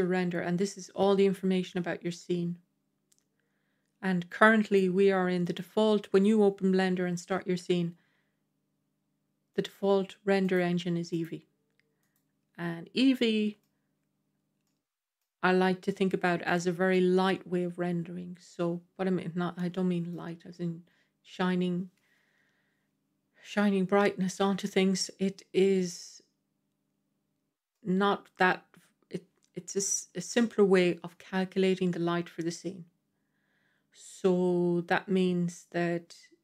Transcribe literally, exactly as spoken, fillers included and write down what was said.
render, and this is all the information about your scene. And currently we are in the default. When you open Blender and start your scene, the default render engine is Eevee. And Eevee, I like to think about as a very light way of rendering. So what I mean, not I don't mean light as in shining shining brightness onto things. It is not that, it, it's a, a simpler way of calculating the light for the scene. So that means that